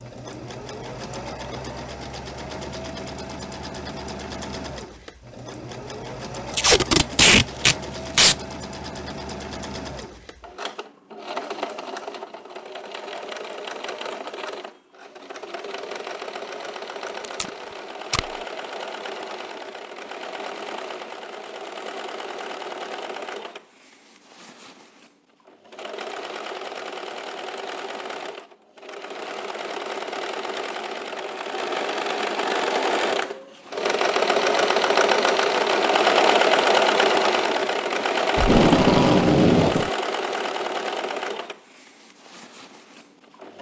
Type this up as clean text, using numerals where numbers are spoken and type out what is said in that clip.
(no speech)